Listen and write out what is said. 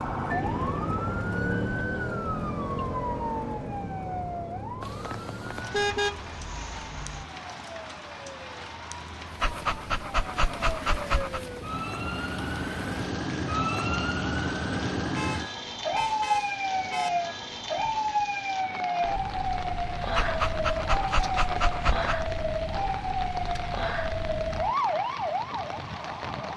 (no speech)